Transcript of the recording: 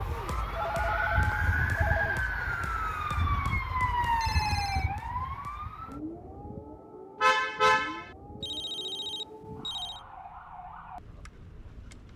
(no speech)